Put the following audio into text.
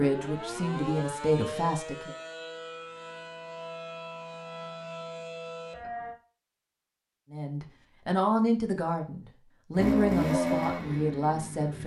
which seemed to be in a state of fast decay. And on into the garden, lingering on the spot where he had last said